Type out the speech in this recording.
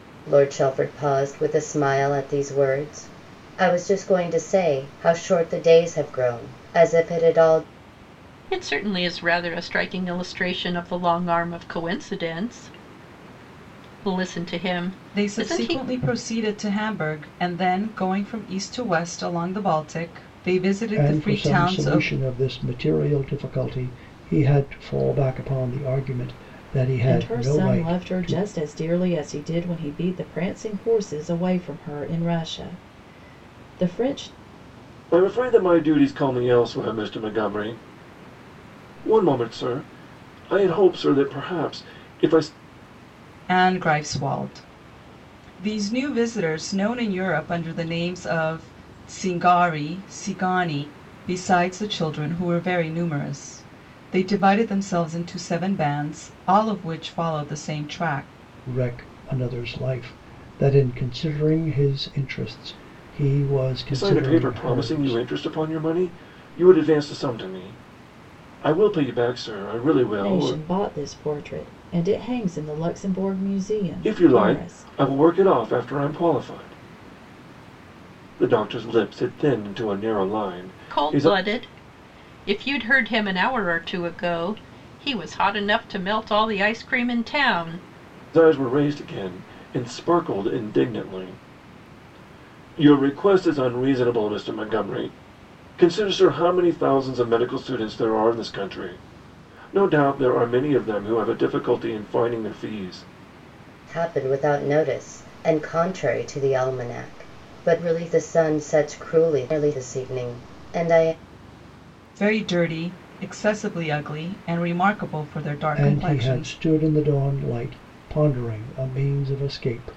Lord Chelford paused with a smile at these words. 'I was just going to say how short the days have grown, as if it had all—' 'It certainly is rather a striking illustration of the long arm of coincidence.' Listen to him. They subsequently proceeded to Hamburg, and then, going from east to west along the Baltic, they visited the free towns of... And for some solution of this material difficulty, he had to fall back upon the argument that he had no right. And her son loved her just as dearly as he did when he beat the prancing horses away from her in Russia. The French... I'm afraid that my duties call me elsewhere, Mr. Montgomery. One moment, sir. I had hoped, sir, that perhaps, if I... And Greifswald. These new visitors, known in Europe under the names of Zingari, Zingani, besides the children, who were very numerous. They divided themselves into 7 bands, all of which followed the same track. Wreck another's life, that in considering his interests, he was considering... Sign a paper promising you interest upon your money, you would advance the sum to me. I will pay you back, sir, I really will. Nation bought this portrait, and it hangs in the Luxembourg Museum. If you like, I will work it off after I'm qualified. The doctor's lips had thinned into a narrow line. Cold-blooded. If you'd heard him an hour or two ago, he was hot enough to melt all the ice cream in town. His eyes were raised again, and sparkled indignantly. Your request is unreasonable, Mr. Montgomery. Consider, sir, how many thousands of medical students there are in this country. No doubt there are many of them who have a difficulty in finding their fees. Happened without notice, and contrary to the almanac. But really the sun sets cruelly early this evening, and I... Very dirty, excessively ugly, and remarkable for their dark complexions. And he had stood in the dawn light, pondering a means of escape.